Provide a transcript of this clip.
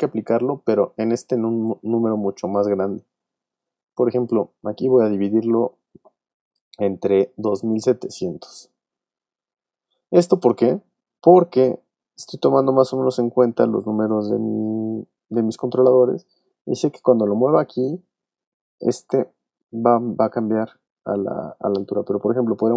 que aplicarlo, pero en un número mucho más grande. Por ejemplo, aquí voy a dividirlo entre 2700. ¿Esto por qué? Porque estoy tomando más o menos en cuenta los números de mis controladores y sé que cuando lo mueva aquí, va a cambiar a la altura. Pero por ejemplo, podemos